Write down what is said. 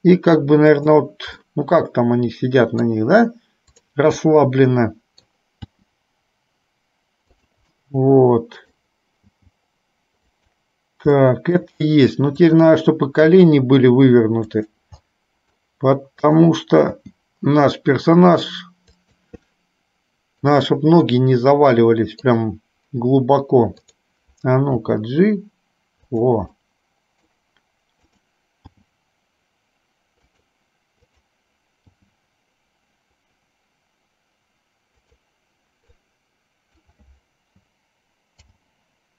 И как бы, наверное, вот, ну как там они сидят на них, да, расслабленно. Вот. Так, это есть. Но теперь надо, чтобы колени были вывернуты. Потому что наш персонаж, надо, чтобы ноги не заваливались прям глубоко. А ну-ка, G. О.